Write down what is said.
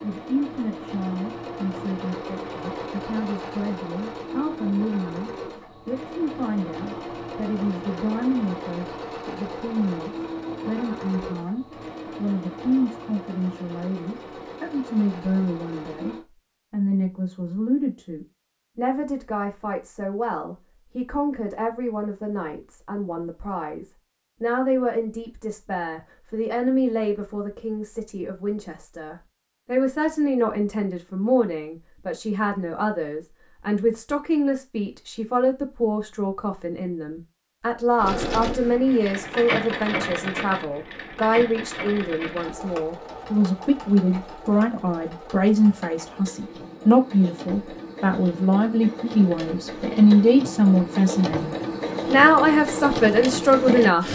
With infinite charm and circumspection, the Countess gradually, half unwittingly, lets him find out that it is the diamond necklace that the Queen wants, letting Anton, one of the King's confidential ladies, happen to meet Burma one day, and the necklace was alluded to. Never did Guy fight so well. He conquered every one of the knights and won the prize. Now they were in deep despair, for the enemy lay before the King's city of Winchester. They were certainly not intended for mourning, but she had no others, and with stockingless feet she followed the poor straw coffin in them. At last, after many years full of adventures and travel, Guy reached England once more. He was a quick-witted, bright-eyed, brazen-faced hussy, not beautiful, but with lively, pretty ways, and indeed somewhat fascinating. Now I have suffered and struggled enough.